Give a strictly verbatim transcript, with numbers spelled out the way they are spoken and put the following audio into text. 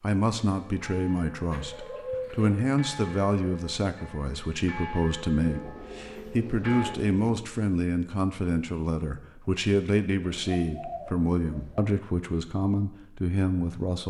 I must not betray my trust. To enhance the value of the sacrifice which he proposed to make, he produced a most friendly and confidential letter which he had lately received from William, a subject which was common to him with Russell.